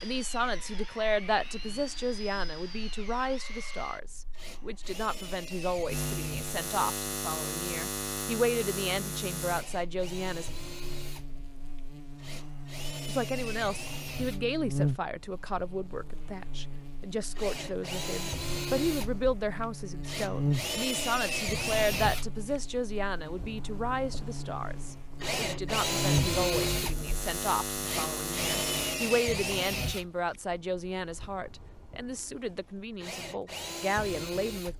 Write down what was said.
In these sonnets he declared that to possess Josiana would be to rise to the stars, which did not prevent his always putting me sent off to the following year. He waited in the antechamber outside Josiana's. Just like anyone else, he would gaily set fire to a cot of woodwork and thatch, and just scorch those within. But he would rebuild their houses in stone. In these sonnets he declared that to possess Josiana would be to rise to the stars, which did not prevent his always putting me sent off to the following year. He waited in the antechamber outside Josiana's heart, and this suited the convenience of both. A galleon laden with